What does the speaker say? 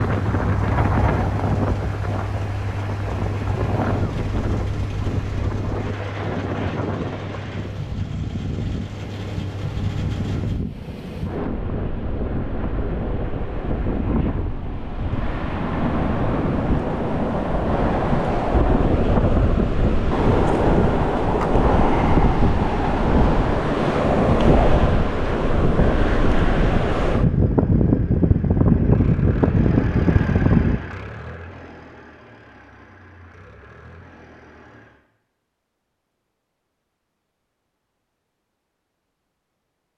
(no speech)